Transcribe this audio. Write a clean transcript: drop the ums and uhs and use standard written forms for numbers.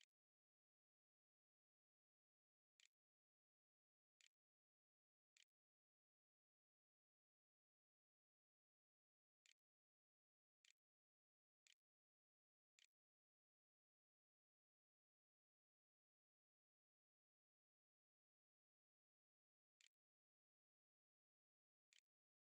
(no speech)